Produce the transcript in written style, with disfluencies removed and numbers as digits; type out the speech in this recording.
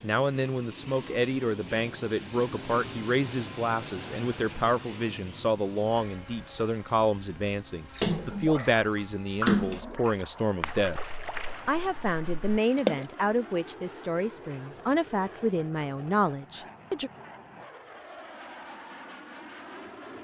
Now and then when the smoke eddied or the banks of it broke apart, he raised his glasses, and with their powerful vision saw the long and deep Southern columns advancing, the field batteries in the intervals pouring a storm of death. I have founded the main event out of which this story springs on a fact within my own knowledge.